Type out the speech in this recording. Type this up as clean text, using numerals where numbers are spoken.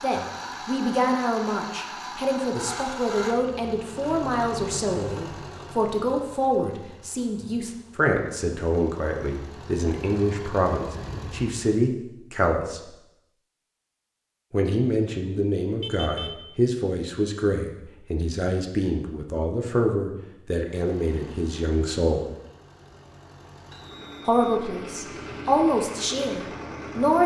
Then, we began our march, heading for the spot where the road ended 4 miles or so away, for to go forward seemed useless. France, said Tolan quietly, is an English province. Chief city, Calais. When he mentioned the name of God, his voice was grave, and his eyes beamed with all the fervor that animated his young soul. Horrible place, almost sheer, nor